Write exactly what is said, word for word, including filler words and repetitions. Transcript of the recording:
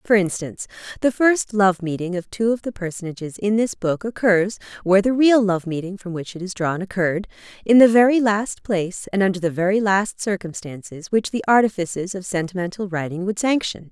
For instance, the first love meeting of two of the personages in this book occurs where the real love meeting from which it is drawn occurred, in the very last place and under the very last circumstances which the artifices of sentimental writing would sanction.